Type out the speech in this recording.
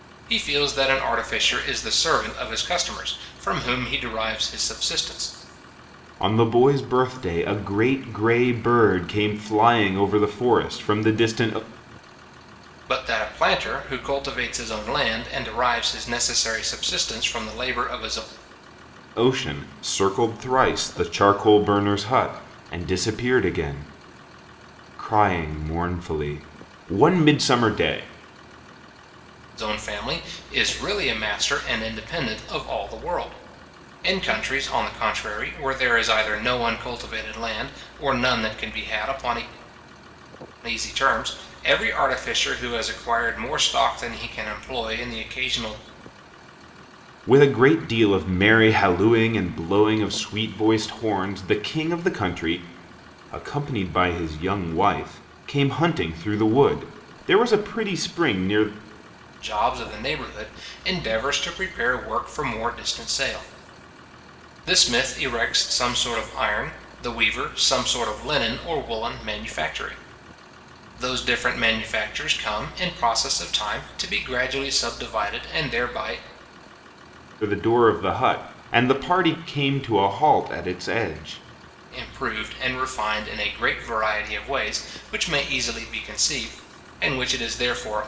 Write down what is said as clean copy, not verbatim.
He feels that an artificer is the servant of his customers, from whom he derives his subsistence. On the boy's birthday, a great gray bird came flying over the forest from the distant... But that a planter, who cultivates his own land and derives his necessary subsistence from the labor of his ocean, circled thrice the charcoal burner's hut and disappeared again, crying mournfully. One midsummer day, his own family is really a master and independent of all the world. In countries, on the contrary, where there is either no uncultivated land or none that can be had upon easy terms, every artificer who has acquired more stock than he can employ in the occasional... With a great deal of merry hallooing and blowing of sweet-voiced horns, the king of the country, accompanied by his young wife, came hunting through the wood. There was a pretty spring near jobs of the neighborhood, endeavors to prepare work for more distant sale. The smith erects some sort of iron, the weaver some sort of linen or woolen manufactory. Those different manufactures come, in process of time, to be gradually subdivided and thereby to the door of the hut, and the party came to a halt at its edge. Improved and refined in a great variety of ways, which may easily be conceived, and which it is therefore